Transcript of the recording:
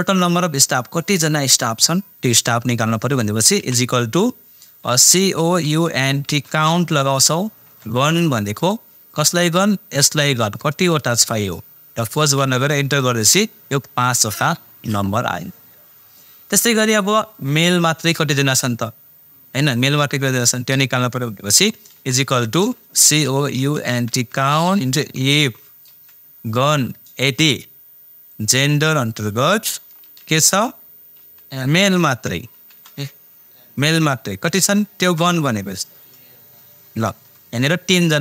total number of staff कति जना staff छन् त्यो स्टाफ निकाल्न पर्यो भनेपछि is equal to COUNT count लगाउँछौ gun भनेको कसलाई गन यसलाई गन कतिवटा छ यो र फर्स्ट गर्न गएर एन्टर गरेपछि यो 5 वटा नम्बर आयो त्यस्तै गरी अब मेल मात्रै कति जना छन् त हैन मेल मात्रै कति जना छन् त्यो निकाल्न पर्यो भनेपछि is equal to COUNT count into if gun 80 gender अन्तर्गत के छ मेल मात्रै कति छन् त्यो गन भनेपछि ल यहाँनिर 3 जना